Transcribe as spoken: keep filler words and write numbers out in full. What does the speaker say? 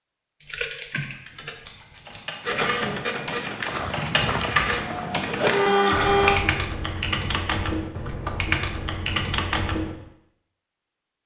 (no speech)